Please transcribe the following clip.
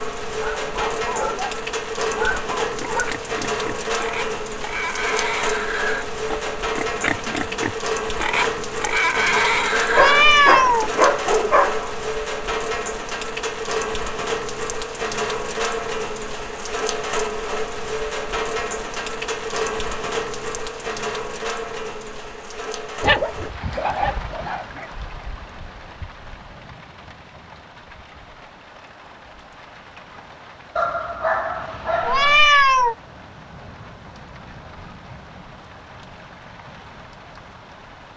(no speech)